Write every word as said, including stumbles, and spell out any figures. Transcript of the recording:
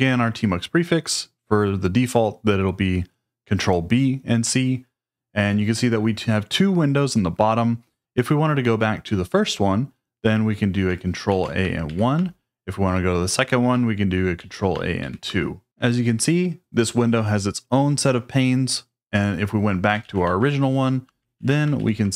Again, our tmux prefix, for the default that it'll be control B and C. And you can see that we have two windows in the bottom. If we wanted to go back to the first one, then we can do a control A and one. If we want to go to the second one, we can do a control A and two. As you can see, this window has its own set of panes. And if we went back to our original one, then we can